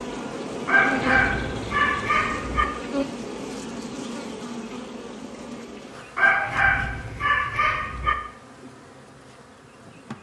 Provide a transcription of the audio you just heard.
(no speech)